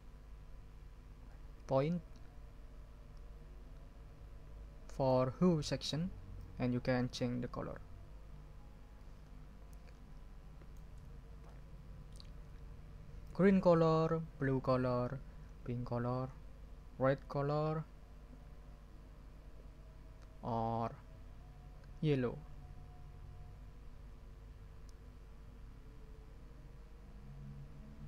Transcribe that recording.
point for hue section, and you can change the color. Green color, blue color, pink color, red color, or yellow.